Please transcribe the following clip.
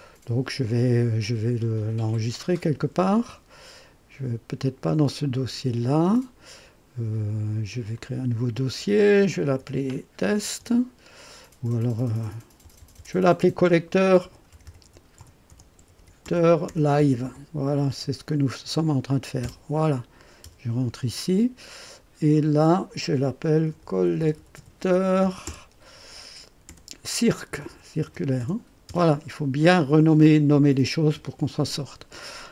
Donc je vais l'enregistrer quelque part. Je vais peut-être pas dans ce dossier-là. Je vais créer un nouveau dossier. Je vais l'appeler test. Ou alors je vais l'appeler collecteur live. Voilà, c'est ce que nous sommes en train de faire. Voilà. Je rentre ici. Et là, je l'appelle collecteur circulaire. Voilà, il faut bien nommer les choses pour qu'on s'en sorte.